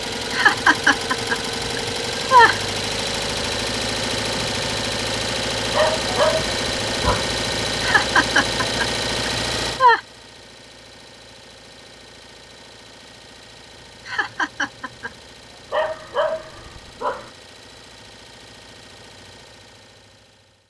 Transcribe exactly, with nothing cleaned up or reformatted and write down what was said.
(no speech)